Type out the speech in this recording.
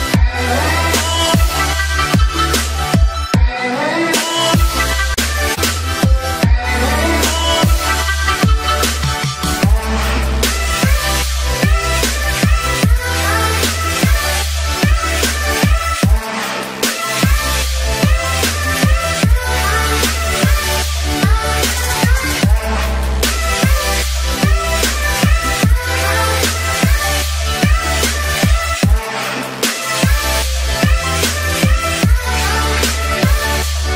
(no speech)